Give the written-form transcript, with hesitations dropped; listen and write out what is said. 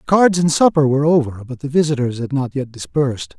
Cards and supper were over, but the visitors had not yet dispersed.